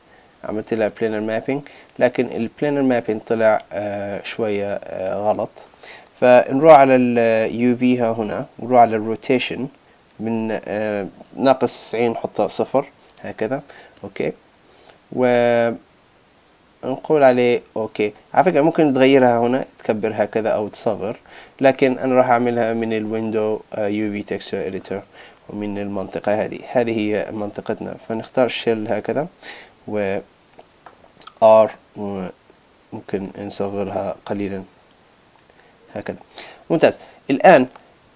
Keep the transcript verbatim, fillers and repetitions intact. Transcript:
عملت لها بلانر مابينج، لكن البلانر مابينج طلع آه شوية آه غلط. فنروح على اليو في ها هنا، ونروح على الروتيشن من آه ناقص تسعين نحطها صفر هكذا. اوكي، ونقول عليه اوكي. على فكرة ممكن تغيرها هنا، تكبر هكذا او تصغر، لكن انا راح اعملها من الويندو يو في تكستشر اديتور ومن المنطقة هذه. هذه هي منطقتنا، فنختار شيل هكذا و ار، وممكن نصغرها قليلا هكذا. ممتاز. الآن